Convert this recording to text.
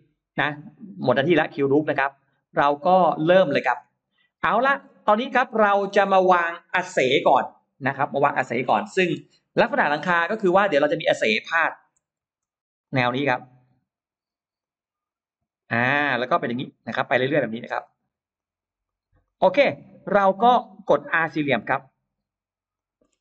นะหมดหน้าที่ละคิวรูปนะครับเราก็เริ่มเลยครับเอาละตอนนี้ครับเราจะมาวางอาเสก่อนนะครับมาวางอาเสก่อนซึ่งลักษณะหลังคาก็คือว่าเดี๋ยวเราจะมีอาเสพาดแนวนี้ครับแล้วก็เป็นอย่างนี้นะครับไปเรื่อยๆแบบนี้นะครับโอเคเราก็กด R สี่เหลี่ยมครับ